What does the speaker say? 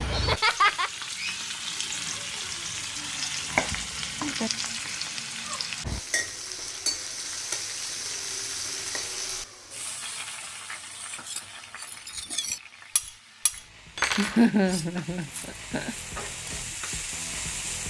(no speech)